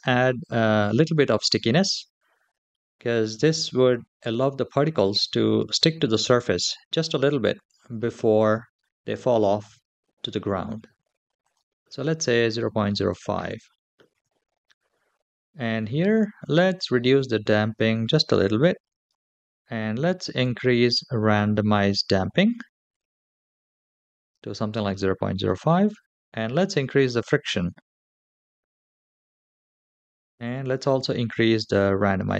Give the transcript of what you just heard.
add a little bit of stickiness, because this would allow the particles to stick to the surface just a little bit before they fall off to the ground. So let's say 0.05. And here, let's reduce the damping just a little bit. And let's increase randomized damping to something like 0.05. And let's increase the friction. And let's also increase the randomized